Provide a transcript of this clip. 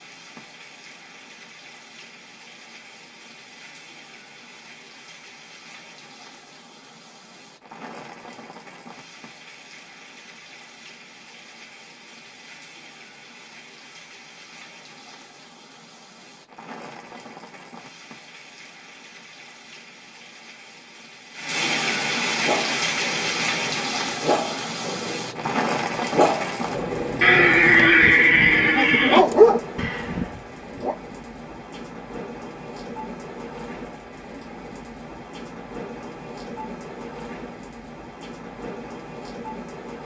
(no speech)